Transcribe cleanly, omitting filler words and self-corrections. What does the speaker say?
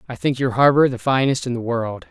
I think your harbor the finest in the world.